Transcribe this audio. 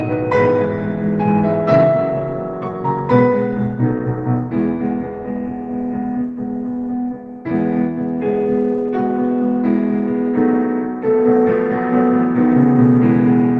(no speech)